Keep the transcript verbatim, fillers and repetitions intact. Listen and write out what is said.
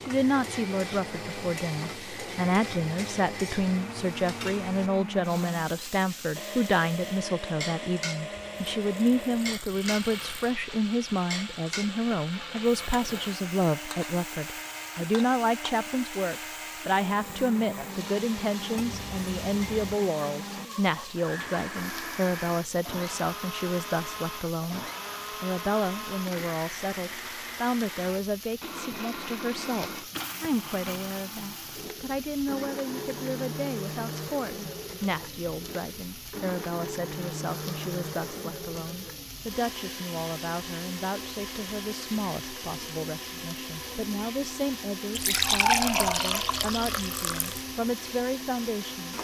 She did not see Lord Rufford before dinner, and at dinner sat between Sir Geoffrey and an old gentleman out of Stamford, who dined at Mistletoe that evening, and she would meet him with the remembrance fresh in his mind, as in her own, of those passages of love at Rufford. I do not like Chaplin's work, but I have to admit the good intentions and the enviable laurels. Nasty old dragons, Arabella said to herself when she was thus left alone. Arabella, when they were all settled, found that there was a vacant seat next to herself. I am quite aware of that, but I didn't know whether you could live a day without sport. Nasty old dragon, Arabella said to herself when she was thus left alone. The Duchess knew all about her and vouchsafed to her the smallest possible recognition. But now this same Edward was fighting in battle, an art museum, from its very foundation,